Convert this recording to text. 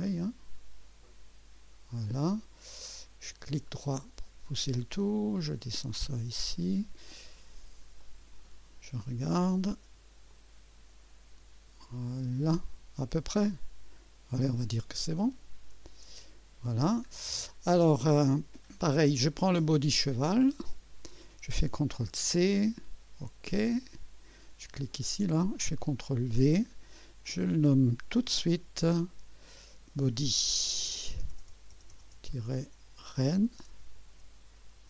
Hein. Voilà. Je clique droit pour pousser le tout. Je descends ça ici. Je regarde. Voilà. À peu près. Allez, on va dire que c'est bon. Voilà. Alors, pareil, je prends le body cheval. Je fais CTRL-C. OK. Je clique ici, là. Je fais CTRL-V. Je le nomme tout de suite body-ren.